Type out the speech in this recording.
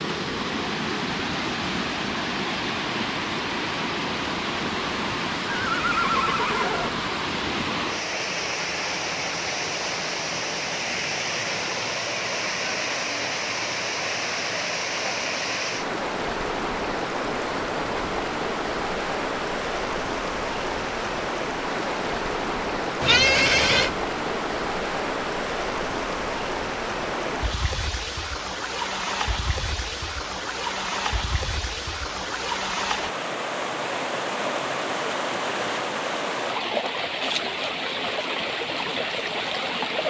(no speech)